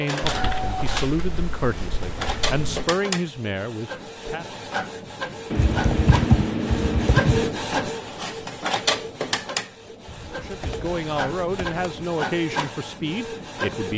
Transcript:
He saluted them courteously, and spurring his mare with is going on a road and has no occasion for speed. It would be